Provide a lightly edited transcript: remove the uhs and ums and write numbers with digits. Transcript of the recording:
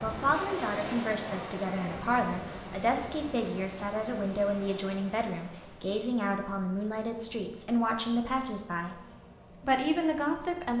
While father and daughter conversed thus together in the parlour, a dusky figure sat at a window in the adjoining bedroom, gazing out upon the moonlighted streets, and watching the passers by. But even the gossip and